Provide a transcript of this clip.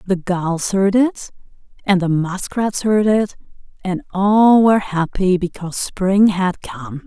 The gulls heard it, and the muskrats heard it, and all were happy because spring had come.